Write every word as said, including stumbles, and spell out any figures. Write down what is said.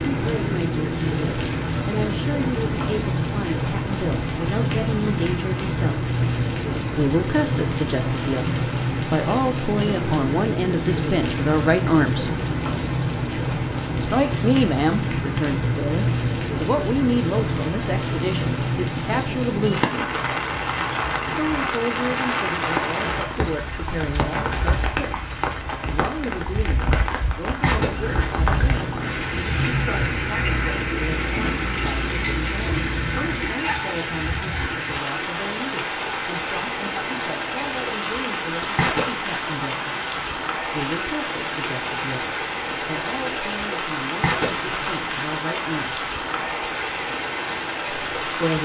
Good, my dear Easy, and I'm sure you will be able to find Cap'n Bill without getting in danger yourself. We will test it, suggested the other, by all pulling upon one end of this bench with our right arms. Strikes me, ma'am, returned the sailor, that what we need most on this expedition is to capture the Blueskins. So the soldiers and citizens all set to work preparing large sharp sticks. And while they were doing this, Rosa was aware of the plan, because she saw exactly what was being planned inside the city hall. One of the men fell upon the purpose of the loss of their leader, and shot and Peter called out in vain for them to see Captain Bill. We will test it, suggested the other, and all pulling upon one end of this bench with our right arms.